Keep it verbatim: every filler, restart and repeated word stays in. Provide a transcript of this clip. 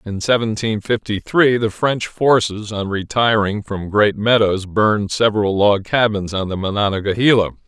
In seventeen fifty-three, the French forces, on retiring from Great Meadows, burned several log cabins on the Monongahela.